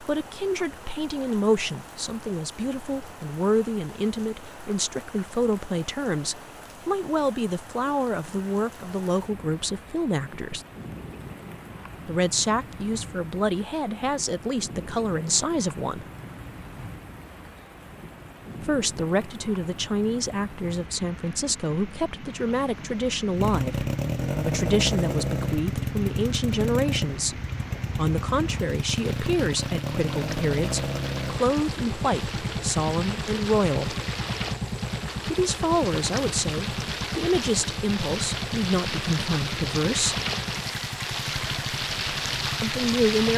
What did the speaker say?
but a kindred painting in motion, something as beautiful and worthy and intimate in strictly photoplay terms, might well be the flower of the work of the local groups of film actors. The red sack used for a bloody head has at least the color and size of one. First, the rectitude of the Chinese actors of San Francisco who kept the dramatic tradition alive, a tradition that was bequeathed from the ancient generations. On the contrary, she appears, at critical periods, clothed in white, solemn and royal. To these followers, I would say, the imagist impulse need not be confined to verse. Something new in their